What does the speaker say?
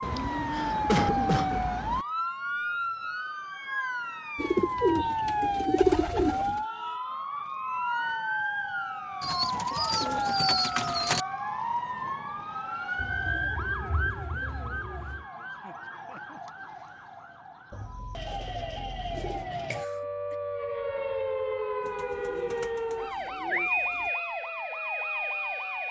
(no speech)